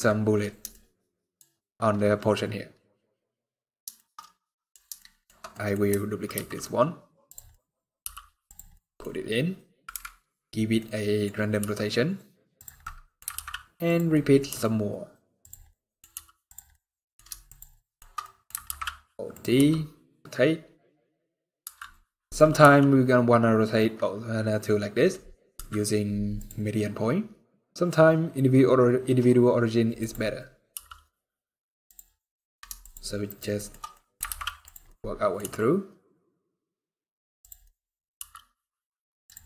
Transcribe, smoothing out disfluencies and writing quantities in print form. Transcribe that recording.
some bullet on the portion here. I will duplicate this one, put it in, give it a random rotation, and repeat some more. Alt-T, rotate. Sometimes we're gonna wanna rotate to like this using median point. Sometimes individual origin is better. So we just work our way through.